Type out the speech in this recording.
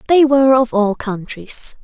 They were of all countries.